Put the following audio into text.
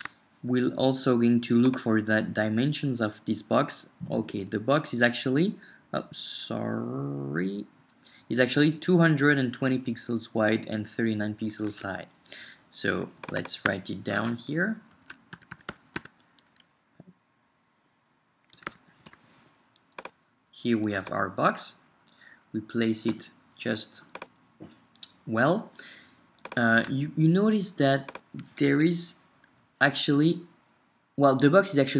we're also going to look for the dimensions of this box. Okay, the box is actually, is actually 220 pixels wide and 39 pixels high. So let's write it down here. Here we have our box. We place it just well. You notice that there is actually, well, the box is actually